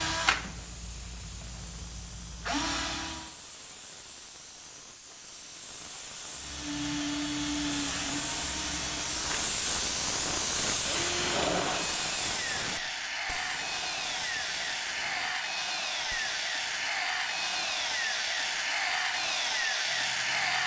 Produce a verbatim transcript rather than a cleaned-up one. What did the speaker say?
(no speech)